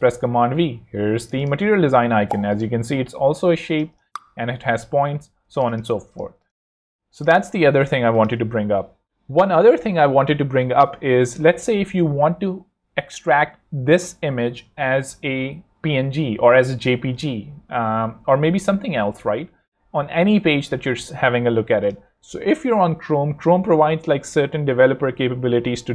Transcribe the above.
press Command V. Here's the material design icon. As you can see, it's also a shape and it has points, so on and so forth. So that's the other thing I wanted to bring up. One other thing I wanted to bring up is, let's say if you want to extract this image as a PNG or as a JPG or maybe something else, right? On any page that you're having a look at it. So if you're on Chrome, Chrome provides like certain developer capabilities to